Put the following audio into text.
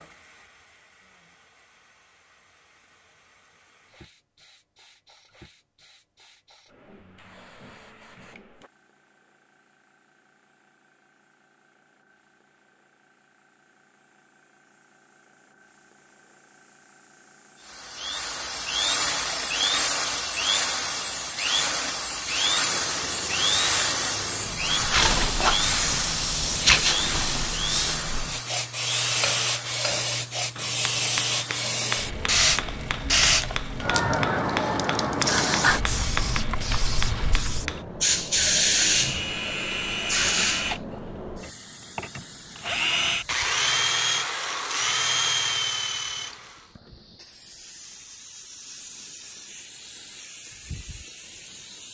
(no speech)